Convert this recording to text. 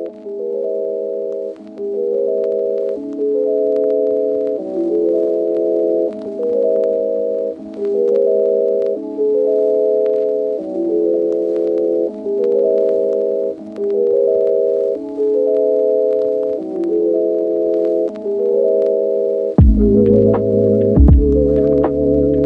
(no speech)